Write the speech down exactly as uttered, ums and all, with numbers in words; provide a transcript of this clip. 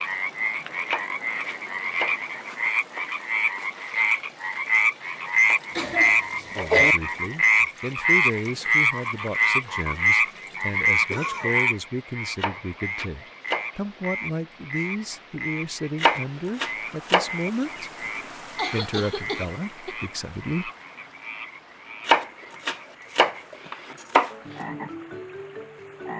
Briefly, in three days we had the box of gems, and as much gold as we considered we could take. Somewhat like these that we are sitting under at this moment, interrupted Ella excitedly.